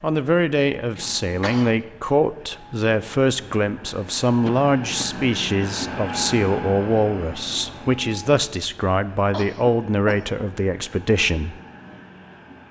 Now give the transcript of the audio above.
On the very day of sailing, they caught their first glimpse of some large species of seal or walrus, which is thus described by the old narrator of the expedition.